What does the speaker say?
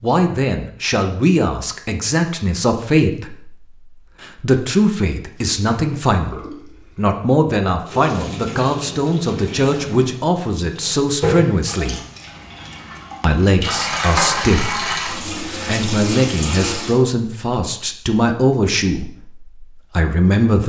Why then shall we ask exactness of faith? The true faith is nothing final, not more than are final the carved stones of the church which offers it so strenuously. My legs are stiff, and my legging has frozen fast to my overshoe. I remember